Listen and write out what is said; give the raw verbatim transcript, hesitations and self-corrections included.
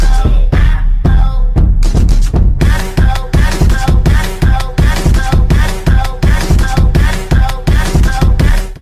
(no speech)